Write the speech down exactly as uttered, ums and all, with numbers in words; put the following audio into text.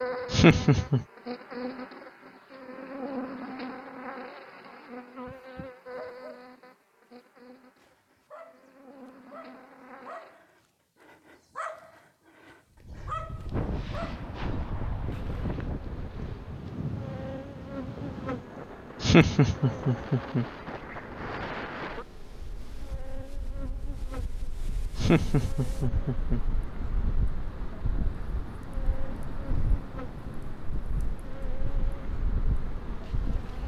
(no speech)